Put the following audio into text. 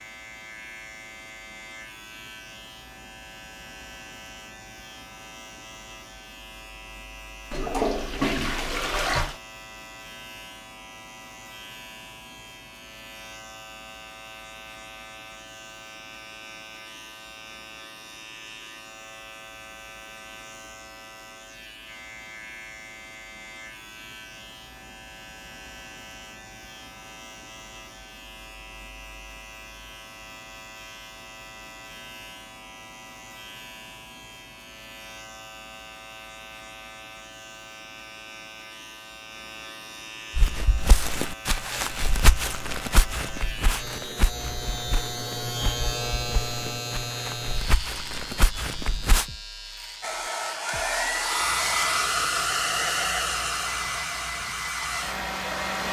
(no speech)